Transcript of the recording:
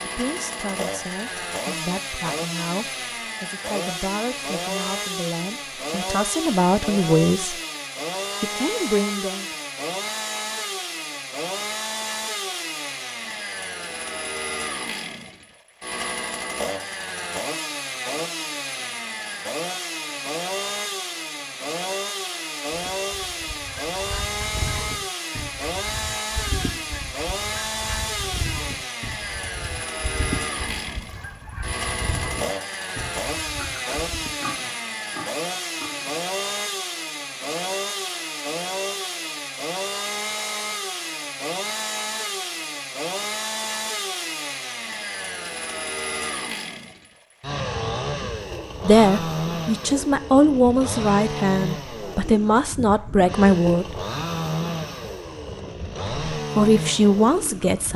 Prince thought himself a bad partner now, as he felt the barrel flapping out in the land and tossing about on the waves. He couldn't bring them. There, reaches my old woman's right hand, but I must not break my word. For if she once gets